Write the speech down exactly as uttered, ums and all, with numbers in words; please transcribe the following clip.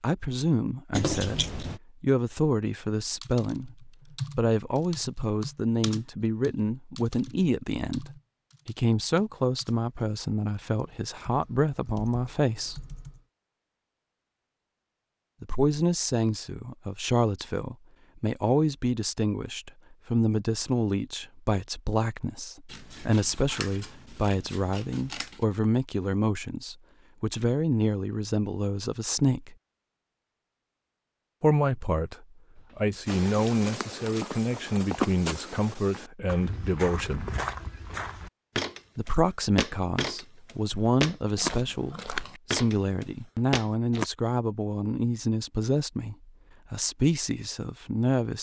"I presume," I said, "you have authority for this spelling, but I have always supposed the name to be written with an E at the end." He came so close to my person that I felt his hot breath upon my face. The poisonous Sangsu of Charlottesville may always be distinguished from the medicinal leech by its blackness, and especially by its writhing or vermicular motions, which very nearly resemble those of a snake. For my part, I see no necessary connection between discomfort and devotion. The proximate cause was one of especial singularity. Now an indescribable uneasiness possessed me, a species of nervous